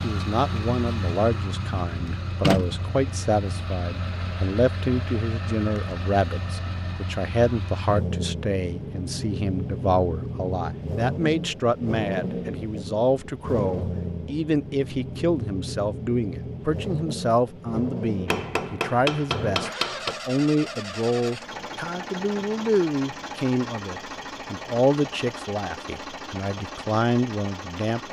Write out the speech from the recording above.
He was not one of the largest kind, but I was quite satisfied, and left him to his dinner of rabbits, which I hadn't the heart to stay and see him devour alive. That made Strut mad, and he resolved to crow, even if he killed himself doing it. Perching himself on the beam, he tried his best, but only a droll cock-a-doodle-doo came of it, and all the chicks laughed, and I declined one of the damp